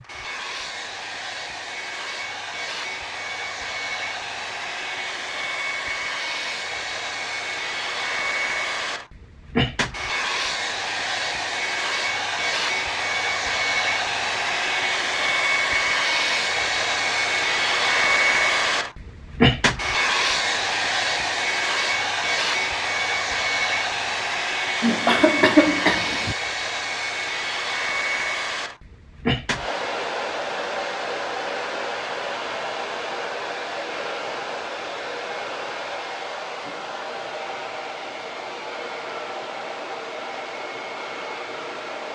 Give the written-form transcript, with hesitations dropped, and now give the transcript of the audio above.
(no speech)